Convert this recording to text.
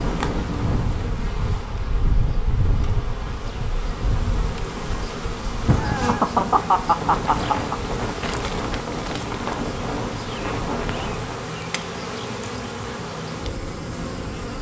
(no speech)